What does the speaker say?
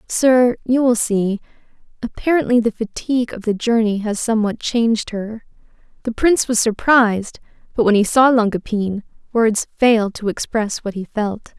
Sir, you will see. Apparently the fatigue of the journey has somewhat changed her." The prince was surprised, but when he saw Langopine, words failed to express what he felt.